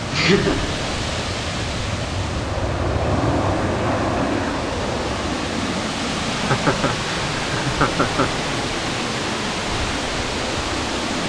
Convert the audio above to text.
(no speech)